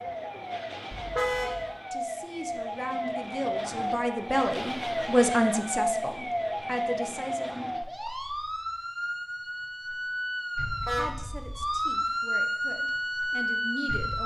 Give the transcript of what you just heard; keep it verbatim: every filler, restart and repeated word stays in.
To seize her round the gills or by the belly was unsuccessful. At the decisive moment, it had to set its teeth where it could, and it needed a